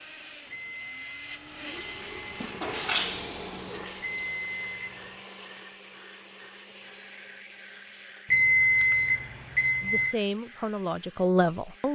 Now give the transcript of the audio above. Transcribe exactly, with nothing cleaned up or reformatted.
The same chronological level.